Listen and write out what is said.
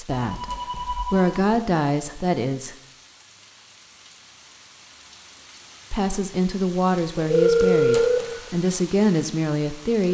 that where a god dies, that is, passes into the waters where he is buried, and this again is merely a theory